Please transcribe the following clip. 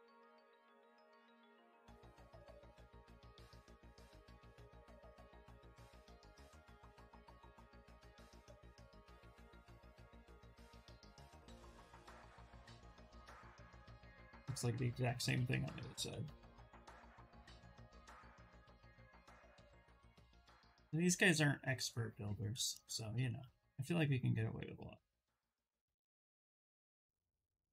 Looks like the exact same thing on the other side. These guys aren't expert builders, so, you know, I feel like we can get away with a lot.